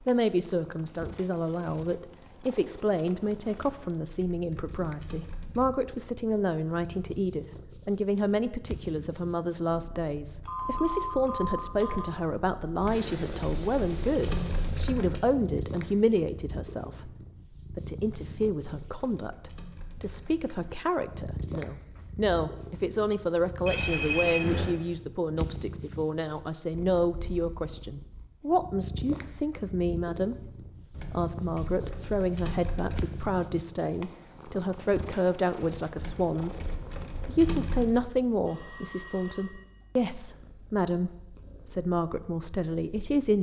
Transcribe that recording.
There may be circumstances, I'll allow, that, if explained, may take off from the seeming impropriety. Margaret was sitting alone, writing to Edith, and giving her many particulars of her mother's last days. If Mrs. Thornton had spoken to her about the lie she had told, well and good. She would have owned it and humiliated herself. But to interfere with her conduct, to speak of her character, no, if it's only for the recollection of the way in which you've used the poor knobsticks before now, I say no to your question. What must you think of me, madam? Asked Margaret, throwing her head back with proud disdain, till her throat curved outwards like a swan's. You can say nothing more, Mrs. Thornton. Yes, madam, said Margaret more steadily, it is